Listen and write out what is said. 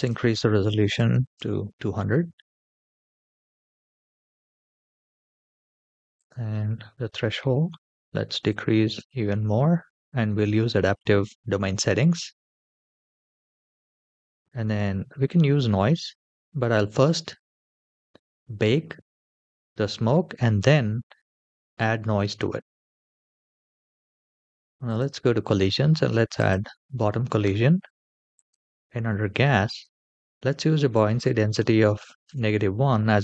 increase the resolution to 200 and the threshold, let's decrease even more, and we'll use adaptive domain settings. And then we can use noise, but I'll first bake the smoke and then add noise to it. Now let's go to collisions and let's add bottom collision. And under gas, let's use a buoyancy density of -1 as